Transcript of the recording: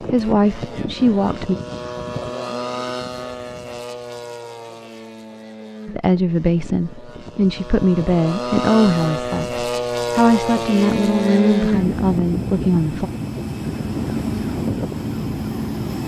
His wife, she walked me to the edge of the basin, and she put me to bed, and oh, how I slept. How I slept in that little room behind the oven, looking on the